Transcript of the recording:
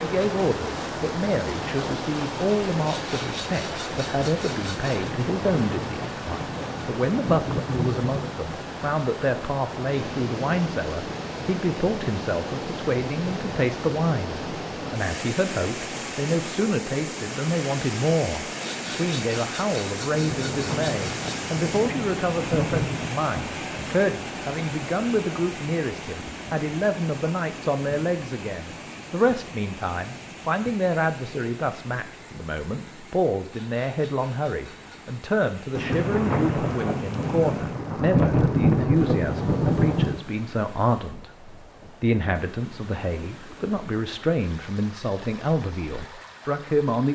He gave orders that Mary should receive all the marks of respect that had ever been paid to his own deceased wife. But when the butler, who was amongst them, found that their path lay through the wine cellar, he bethought himself of persuading them to taste the wine. And as he had hoped, they no sooner tasted than they wanted more. The Queen gave a howl of rage and dismay, and before she recovered her presence of mind, Curdie, having begun with the group nearest him, had 11 of the knights on their legs again. The rest, meantime, finding their adversary thus matched for the moment, paused in their headlong hurry, and turned to the shivering group of women in the corner. Never had the enthusiasm of the preachers been so ardent. The inhabitants of the Hague could not be restrained from insulting Albeville, struck him on the